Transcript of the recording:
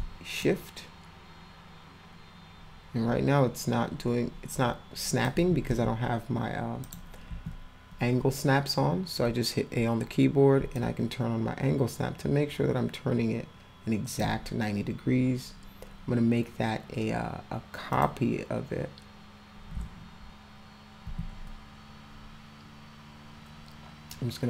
shift. And right now it's not snapping because I don't have my angle snaps on. So I just hit A on the keyboard and I can turn on my angle snap to make sure that I'm turning it an exact 90 degrees. I'm going to make that a copy of it. I'm just going